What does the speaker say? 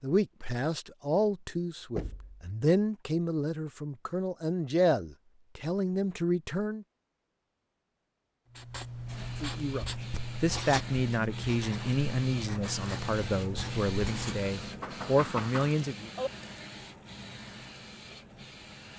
The week passed all too swift, and then came a letter from Colonel Angel, telling them to return. This fact need not occasion any uneasiness on the part of those who are living today, or for millions of years.